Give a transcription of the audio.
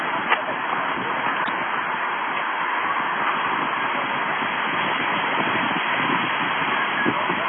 (no speech)